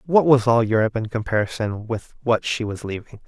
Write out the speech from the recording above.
What was all Europe in comparison with what she was leaving?